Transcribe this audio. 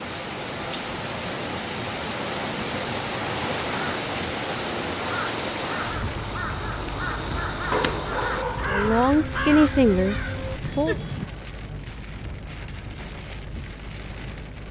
Long, skinny fingers pull